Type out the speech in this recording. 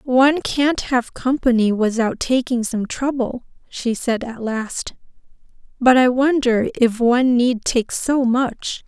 "One can't have company without taking some trouble," she said at last. "But I wonder if one need take so much."